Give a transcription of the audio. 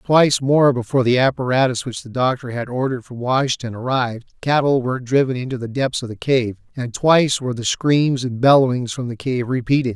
Twice more before the apparatus which the doctor had ordered from Washington arrived, cattle were driven into the depths of the cave, and twice were the screams and bellowings from the cave repeated.